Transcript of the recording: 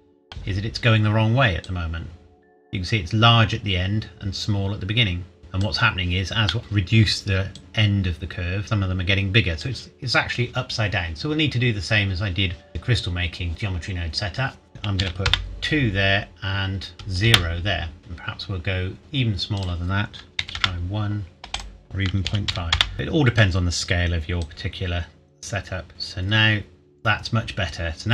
is that it's going the wrong way at the moment. You can see it's large at the end and small at the beginning. And what's happening is, as we reduce the end of the curve, some of them are getting bigger. So it's actually upside down. So we'll need to do the same as I did the crystal making geometry node setup. I'm going to put 2 there and 0 there. And perhaps we'll go even smaller than that. Let's try 1 or even 0.5. It all depends on the scale of your particular setup. So now that's much better. So